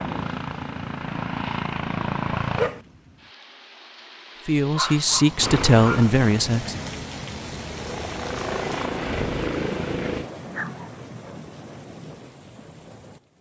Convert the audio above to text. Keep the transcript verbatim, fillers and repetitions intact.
feels he seeks to tell in various accents.